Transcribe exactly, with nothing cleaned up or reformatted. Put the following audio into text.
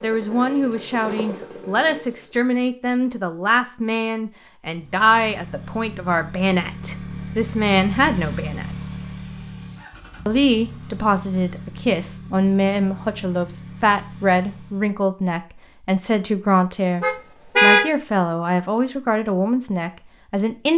There was one who was shouting, "Let us exterminate them to the last man and die at the point of our bayonet." This man had no bayonet. Ali deposited a kiss on Mame Hucheloup's fat, red, wrinkled neck, and said to Grantaire, "My dear fellow, I have always regarded a woman's neck as an